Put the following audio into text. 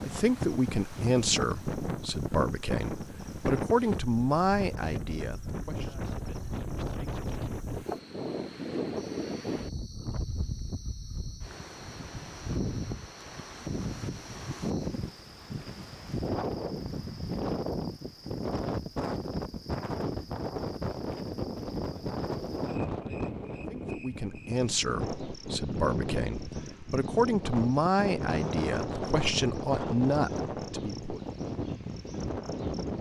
I think that we can answer, said Barbicane. But according to my idea, the question has been... answer, said Barbicane. But according to my idea, the question ought not to be